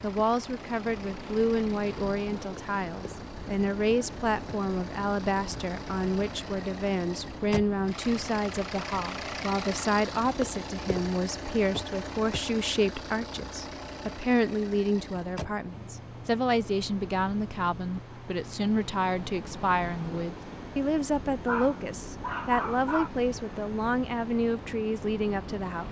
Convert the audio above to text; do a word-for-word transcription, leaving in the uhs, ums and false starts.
The walls were covered with blue and white oriental tiles, and a raised platform of alabaster on which were divans ran round two sides of the hall, while the side opposite to him was pierced with horseshoe-shaped arches, apparently leading to other apartments. Civilization began in the cabin, but it soon retired to expire in the woods. He lives up at the Locusts, that lovely place with the long avenue of trees leading up to the house.